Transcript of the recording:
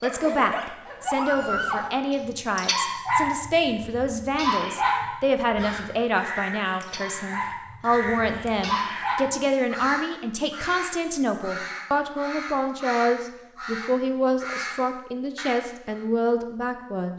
Let's go back. Send over for any of the tribes. Send to Spain for those Vandals. They have had enough of Adolf by now, curse him. I'll warrant them. Get together an army and take Constantinople. But hung upon Charles before he was struck in the chest and whirled backward.